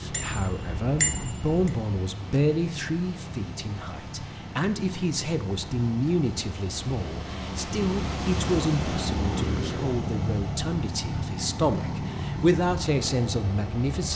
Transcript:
However, Bonbon was barely 3 feet in height, and if his head was diminutively small, still it was impossible to behold the rotundity of his stomach without a sense of magnificence